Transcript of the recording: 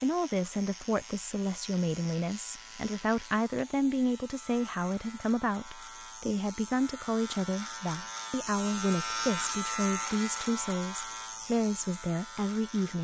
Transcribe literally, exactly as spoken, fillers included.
In all this, and athwart this celestial maidenliness, and without either of them being able to say how it had come about, they had begun to call each other that. The hour when a kiss betrothed these two souls, Mary's was there every evening.